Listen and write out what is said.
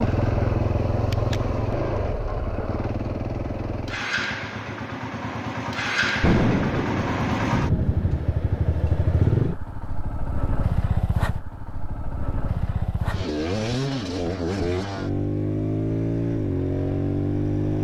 (no speech)